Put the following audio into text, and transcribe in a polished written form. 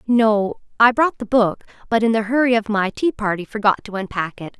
No, I brought the book, but in the hurry of my tea party forgot to unpack it.